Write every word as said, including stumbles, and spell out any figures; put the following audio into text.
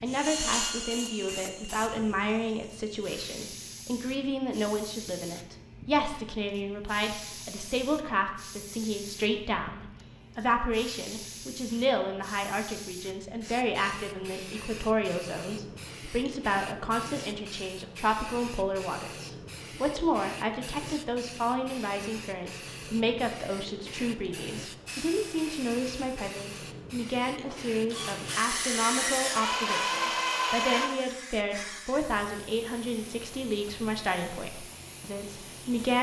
I never passed within view of it without admiring its situation and grieving that no one should live in it. Yes, the Canadian replied, a disabled craft that's sinking straight down. Evaporation, which is nil in the high Arctic regions and very active in the equatorial zones, brings about a constant interchange of tropical and polar waters. What's more, I've detected those falling and rising currents that make up the ocean's true breathings. He didn't seem to notice my presence and began a series of astronomical observations. By then we had fared four thousand eight hundred sixty leagues from our starting point. And began